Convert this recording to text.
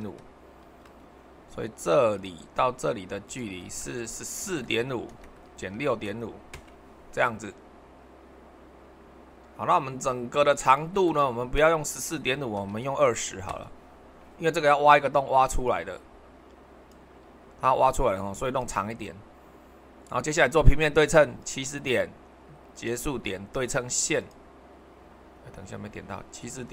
5，所以这里到这里的距离是 14.5 减 6.5， 这样子。好，那我们整个的长度呢，我们不要用 14.5， 我们用20好了，因为这个要挖一个洞挖出来的，它挖出来哦，所以弄长一点。然后接下来做平面对称，70点结束点对称线。等一下没点到70点。